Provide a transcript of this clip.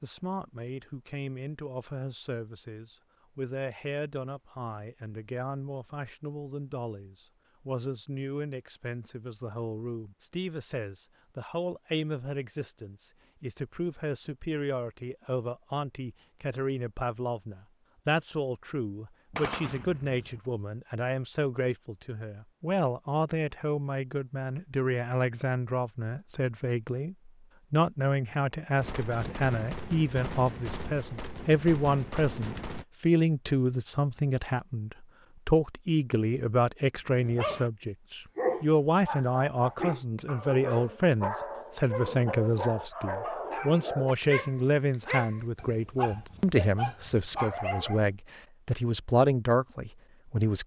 The smart maid who came in to offer her services, with her hair done up high and a gown more fashionable than Dolly's, was as new and expensive as the whole room. Steva says the whole aim of her existence is to prove her superiority over Auntie Katerina Pavlovna. That's all true, but she's a good-natured woman, and I am so grateful to her. "Well, are they at home, my good man?" Darya Alexandrovna said vaguely, not knowing how to ask about Anna, even of this peasant. Everyone present, feeling too that something had happened, talked eagerly about extraneous subjects. "Your wife and I are cousins and very old friends," said Vasenka Veslovsky, once more shaking Levin's hand with great warmth. It seemed to him, so skillful was Weg, that he was plotting darkly when he was